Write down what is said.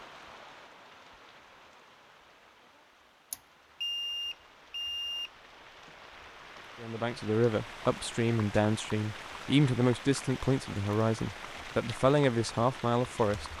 On the banks of the river, upstream and downstream, even to the most distant points of the horizon, that the felling of this half-mile of forest